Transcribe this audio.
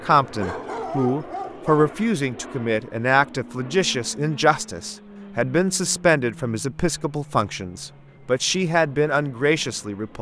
Compton, who, for refusing to commit an act of flagitious injustice, had been suspended from his episcopal functions, but she had been ungraciously repulsed.